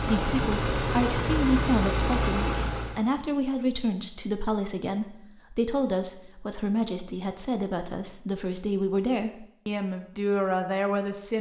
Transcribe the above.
These people are extremely fond of talking, and after we had returned to the Palace again, they told us what Her Majesty had said about us the first day we were there.